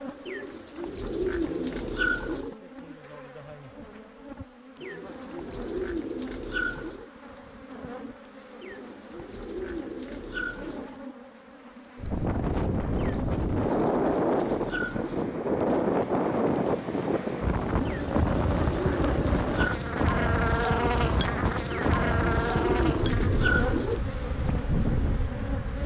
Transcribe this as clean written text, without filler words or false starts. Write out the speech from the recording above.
(no speech)